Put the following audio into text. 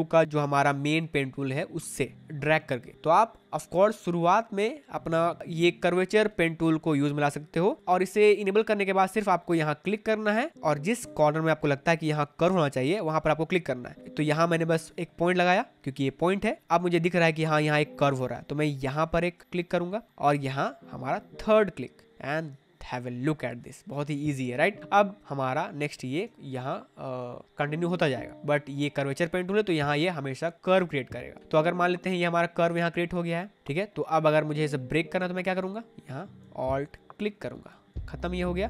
का जो हमारा मेन पेन टूल है उससे ड्रैग करके। तो आप ऑफ कोर्स शुरुआत में अपना ये कर्वेचर पेन टूल को यूज में ला सकते हो और इसे इनेबल करने के बाद सिर्फ आपको यहाँ क्लिक करना है और जिस कॉर्नर में आपको लगता है कि यहाँ कर्व होना चाहिए वहां पर आपको क्लिक करना है। तो यहाँ मैंने बस एक पॉइंट लगाया क्योंकि ये पॉइंट है। अब मुझे दिख रहा है कि हाँ यहाँ एक कर्व हो रहा है, तो मैं यहाँ पर एक क्लिक करूंगा और यहाँ हमारा third click and have a look at this. बहुत ही इजी है राइट। अब हमारा नेक्स्ट ये यहाँ कंटिन्यू होता जाएगा, बट ये कर्वेचर पेन टूल है तो यहाँ ये हमेशा कर्व क्रिएट करेगा। तो अगर मान लेते हैं ये हमारा कर्व यहाँ क्रिएट हो गया है, ठीक है। तो अब अगर मुझे इसे ब्रेक करना तो मैं क्या करूंगा, यहाँ ऑल्ट क्लिक करूंगा, खत्म ये हो गया।